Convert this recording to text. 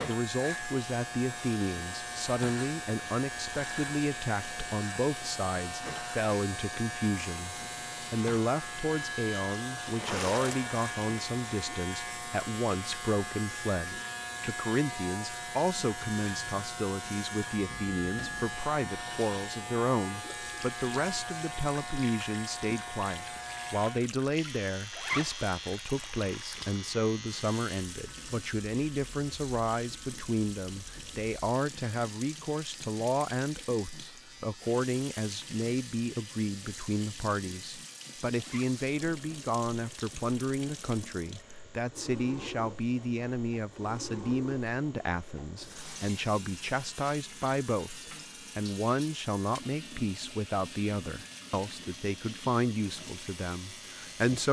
The result was that the Athenians, suddenly and unexpectedly attacked on both sides, fell into confusion, and their left towards Eion, which had already got on some distance, at once broke and fled. The Corinthians also commenced hostilities with the Athenians for private quarrels of their own, but the rest of the Peloponnesians stayed quiet. While they delayed there, this battle took place, and so the summer ended. But should any difference arise between them, they are to have recourse to law and oaths, according as may be agreed between the parties. But if the invader be gone after plundering the country, that city shall be the enemy of Lacedaemon and Athens, and shall be chastised by both, and one shall not make peace without the other, else that they could find useful to them. And so